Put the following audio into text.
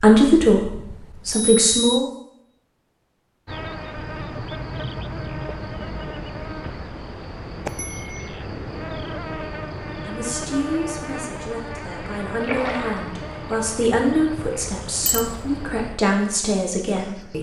Under the door, something small. A mysterious message left there by an unknown hand, whilst the unknown footsteps softly crept down the stairs again.